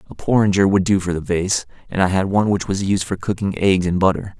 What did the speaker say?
A porringer would do for the vase, and I had one which was used for cooking eggs in butter.